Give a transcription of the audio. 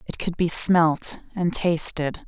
It could be smelt and tasted.